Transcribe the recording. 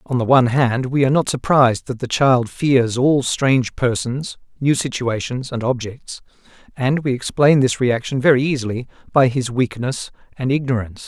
On the one hand, we are not surprised that the child fears all strange persons, new situations, and objects, and we explain this reaction very easily by his weakness and ignorance.